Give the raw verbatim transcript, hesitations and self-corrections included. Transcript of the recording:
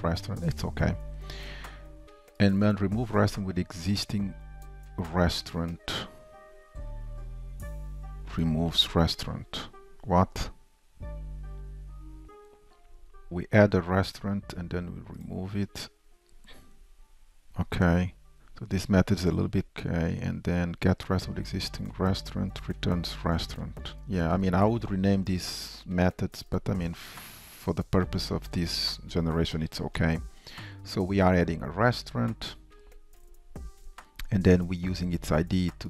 restaurant, it's okay. And then remove restaurant with existing restaurant. Removes restaurant. What? We add a restaurant and then we remove it. Okay. So this method is a little bit okay, and then get restaurant existing restaurant returns restaurant. Yeah, I mean I would rename these methods, but I mean for the purpose of this generation it's okay. So we are adding a restaurant, and then we're using its I D to